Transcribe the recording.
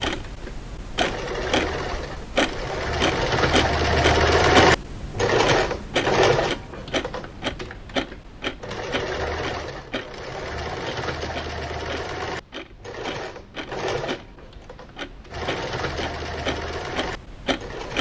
(no speech)